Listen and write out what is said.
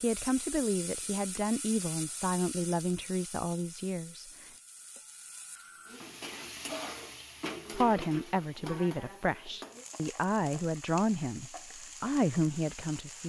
He had come to believe that he had done evil in silently loving Teresa all these years. It clawed him ever to believe it afresh. The I who had drawn him, I whom he had come to see.